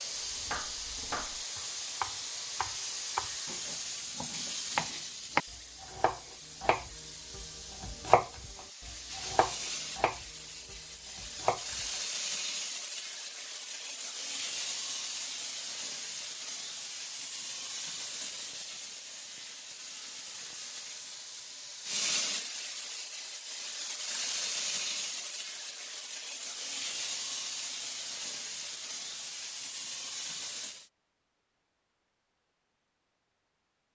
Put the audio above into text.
(no speech)